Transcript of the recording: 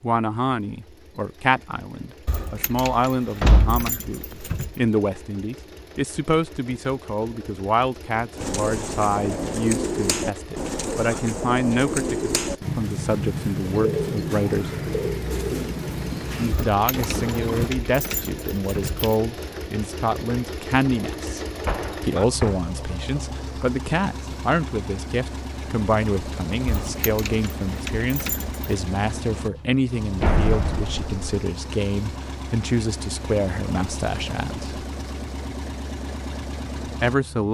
Guanahani, or Cat Island, a small island of the Bahamas group in the West Indies. It's supposed to be so called because wild cats of large size used to infest it, but I can find no particulars on the subjects in the works of writers. The dog is singularly destitute in what is called, in Scotland, candiness. He also wants patience, but the cat, armed with this gift, combined with cunning and skill gained from experience, is master for anything in the field which she considers game and chooses to square her moustache at. Ever so